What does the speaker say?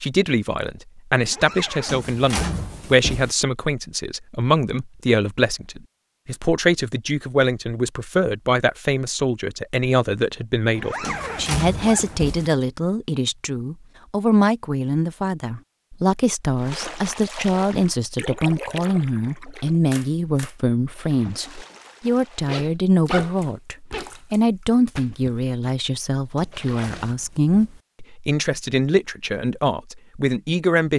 she did leave Ireland and established herself in London, where she had some acquaintances, among them the Earl of Blessington. His portrait of the Duke of Wellington was preferred by that famous soldier to any other that had been made of him. She had hesitated a little, it is true, over Mike Whalen the father. Lucky Stars, as the child insisted upon calling her, and Maggie were firm friends. You are tired and overwrought, and I don't think you realize yourself what you are asking. Interested in literature and art, with an eager ambition